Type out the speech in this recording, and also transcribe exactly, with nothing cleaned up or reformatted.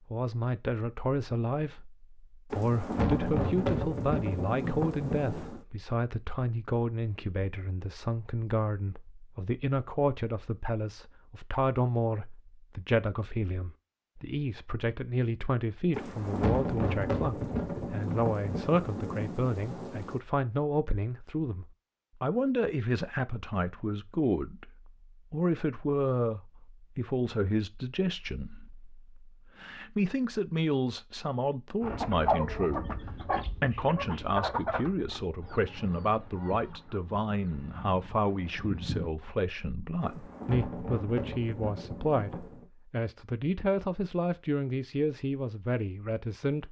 Was my Directorius alive? Or did her beautiful body lie cold in death beside the tiny golden incubator in the sunken garden of the inner courtyard of the palace of Tardor Mor, the Jeddak of Helium? The eaves projected nearly twenty feet from the wall to which I clung, and though I encircled the great building, I could find no opening through them. I wonder if his appetite was good, or if it were, if also his digestion. Methinks at meals some odd thoughts might intrude, and conscience ask a curious sort of question about the right divine, how far we should sell flesh and blood. With which he was supplied. As to the details of his life during these years he was very reticent,